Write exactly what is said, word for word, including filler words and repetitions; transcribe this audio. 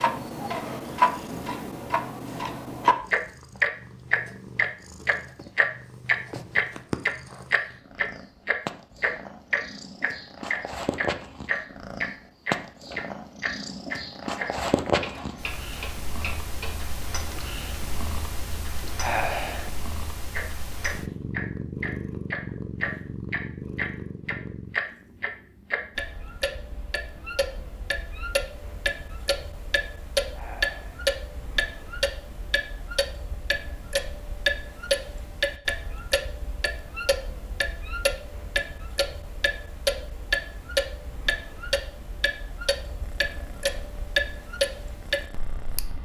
(no speech)